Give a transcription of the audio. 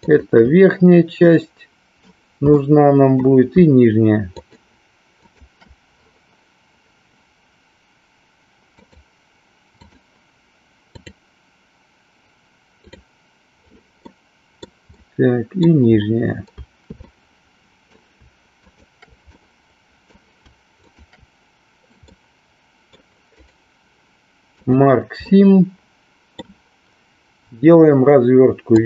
Это верхняя часть нужна нам будет и нижняя. Так, и нижняя. Марк Сим. Делаем развертку.